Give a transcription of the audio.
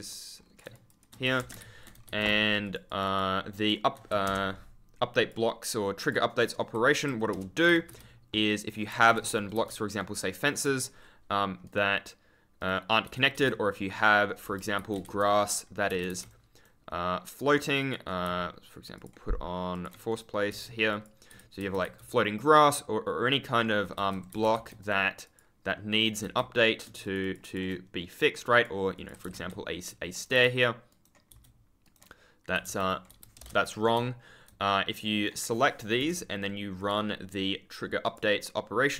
okay, here, and the update blocks or trigger updates operation, what it will do is if you have certain blocks, for example, say fences that aren't connected, or if you have, for example, grass that is floating, for example, put on force place here. So you have like floating grass or any kind of block that needs an update to be fixed, right? Or, you know, for example, a stair here that's wrong. If you select these and then you run the trigger updates operation,